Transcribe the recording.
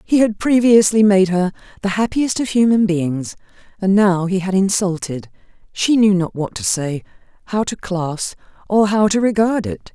He had previously made her the happiest of human beings, and now he had insulted. She knew not what to say, how to class, or how to regard it.